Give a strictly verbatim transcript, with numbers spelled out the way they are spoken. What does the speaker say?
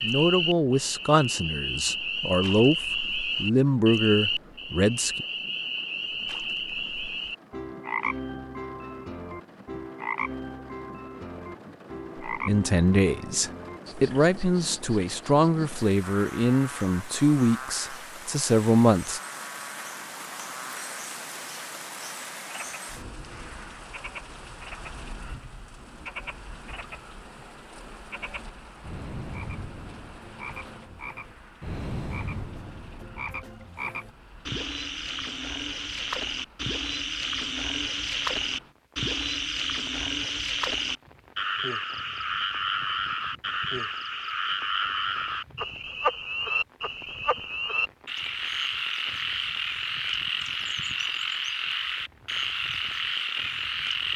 Notable Wisconsiners are Loaf, Limburger, Redskin. In ten days. It ripens to a stronger flavor in from two weeks to several months.